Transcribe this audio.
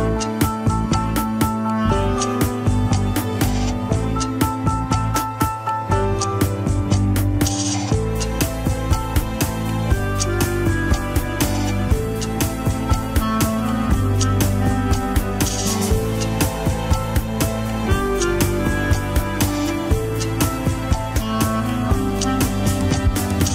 (no speech)